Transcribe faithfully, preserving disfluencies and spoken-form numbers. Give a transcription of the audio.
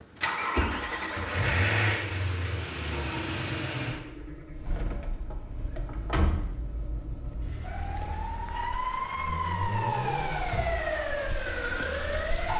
(no speech)